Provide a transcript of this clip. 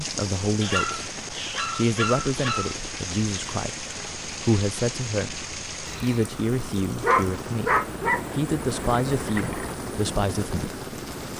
of the Holy Ghost. She is the representative of Jesus Christ, who has said to her, "He that heareth you heareth me. He that despiseth you despiseth me."